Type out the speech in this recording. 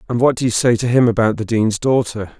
And what do you say to him about the Dean's daughter?